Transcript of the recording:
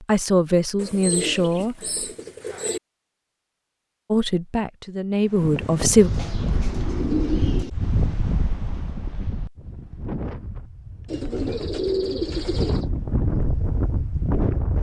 I saw vessels near the shore, ordered back to the neighborhood of Civil.